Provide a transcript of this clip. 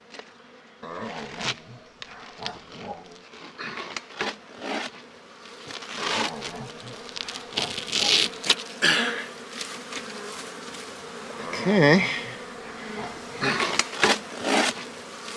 Okay.